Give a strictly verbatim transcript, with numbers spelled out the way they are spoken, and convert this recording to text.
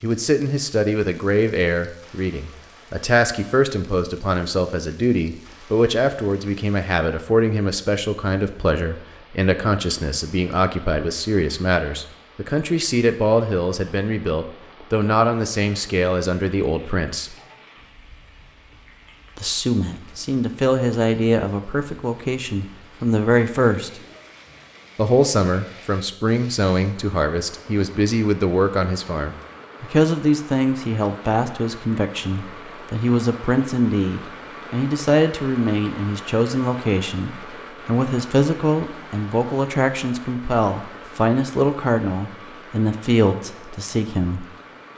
He would sit in his study with a grave air, reading, a task he first imposed upon himself as a duty, but which afterwards became a habit, affording him a special kind of pleasure and a consciousness of being occupied with serious matters. The country seat at Bald Hills had been rebuilt, though not on the same scale as under the old prince. The sumac seemed to fill his idea of a perfect location from the very first. The whole summer, from spring sowing to harvest, he was busy with the work on his farm. Because of these things he held fast to his conviction that he was a prince indeed, and he decided to remain in his chosen location, and with his physical and vocal attractions compel the finest little cardinal in the fields to seek him.